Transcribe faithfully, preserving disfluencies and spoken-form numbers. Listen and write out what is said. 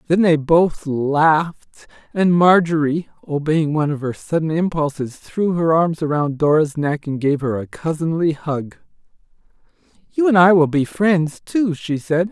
Then they both laughed, and Marjorie, obeying one of her sudden impulses, threw her arms around Dora's neck and gave her a cousinly hug. "You and I will be friends, too," she said.